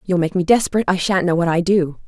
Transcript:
You'll make me desperate. I shan't know what I do.